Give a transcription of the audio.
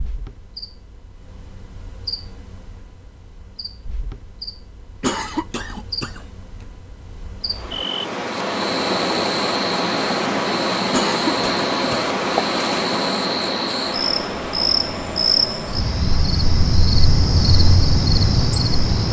(no speech)